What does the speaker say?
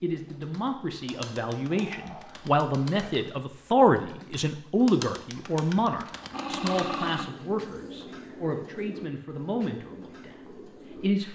It is the democracy of valuation, while the method of authority is an oligarchy or monarch, a small class of workers, or of tradesmen for the moment or looked at. It is